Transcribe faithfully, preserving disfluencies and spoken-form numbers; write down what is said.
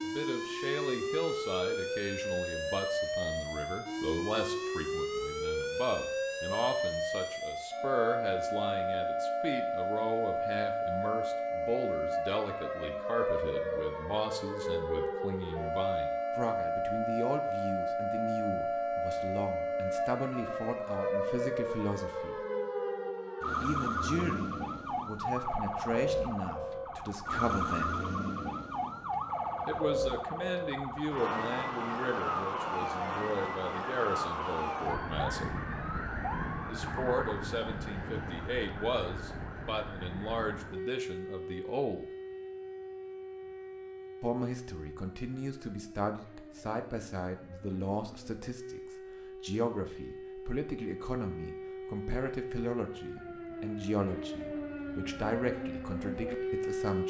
A bit of shaly hillside occasionally abuts upon the river, though less frequently than above, and often such a spur has lying at its feet a row of half-immersed boulders delicately carpeted with mosses and with clinging vine. Struggle between the old views and the new was long and stubbornly fought out in physical philosophy. Even Jury would have penetration enough to discover them. It was a commanding view of land and river which was enjoyed by the garrison of Fort Massey. This fort of seventeen fifty-eight was but an enlarged edition of the old. Former history continues to be studied side by side with the laws of statistics, geography, political economy, comparative philology, and geology, which directly contradict its assumptions.